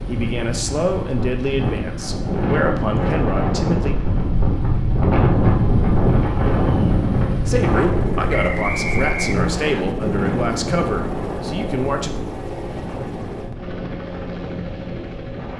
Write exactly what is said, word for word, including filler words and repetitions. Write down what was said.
He began a slow and deadly advance, whereupon Penrod timidly... Say, Root, I got a box of rats in our stable under a glass cover, so you can watch it.